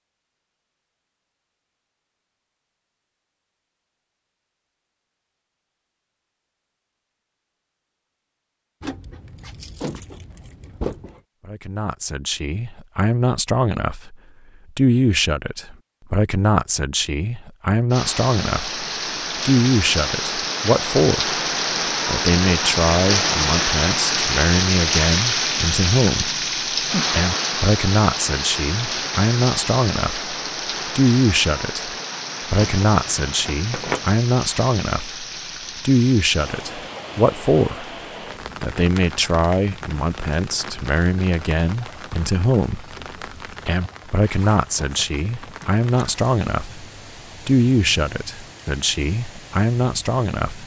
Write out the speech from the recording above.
"I cannot," said she. "I am not strong enough. Do you shut it." "But I cannot," said she. "I am not strong enough. Do you shut it." "What for?" "That they may try a month hence to marry me again." "And to whom?" "But I cannot," said she. "I am not strong enough. Do you shut it." "But I cannot," said she. "I am not strong enough. Do you shut it." "What for?" "That they may try a month hence to marry me again." "And to whom?" "But I cannot," said she. "I am not strong enough. Do you shut it." Said she. "I am not strong enough.